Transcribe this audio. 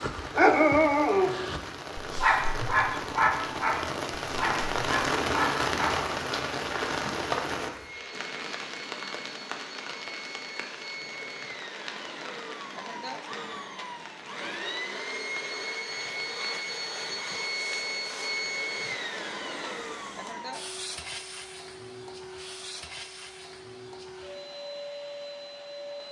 (no speech)